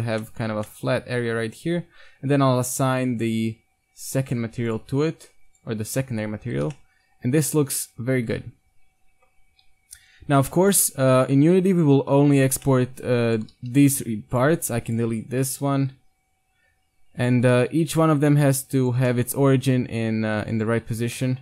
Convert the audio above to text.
have kind of a flat area right here, and then I'll assign the second material to it, or the secondary material, and this looks very good. Now of course in Unity we will only export these 3 parts. I can delete this one, and each one of them has to have its origin in the right position.